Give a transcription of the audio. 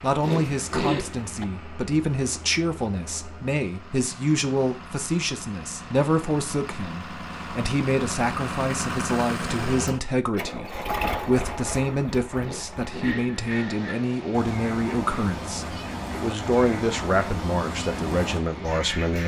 Not only his constancy, but even his cheerfulness, nay, his usual facetiousness, never forsook him, and he made a sacrifice of his life to his integrity, with the same indifference that he maintained in any ordinary occurrence. It was during this rapid march that the regiment lost many